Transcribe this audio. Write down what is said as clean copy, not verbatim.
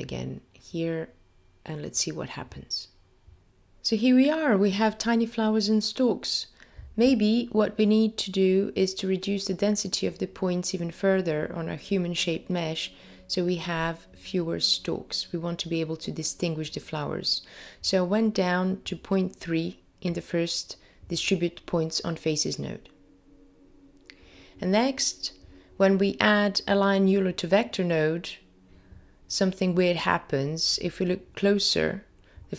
again here and let's see what happens. So here we are, we have tiny flowers and stalks. Maybe what we need to do is to reduce the density of the points even further on our human-shaped mesh so we have fewer stalks. We want to be able to distinguish the flowers. So I went down to 0.3 in the first distribute points on faces node. And next, when we add align Euler to vector node, something weird happens. If we look closer, the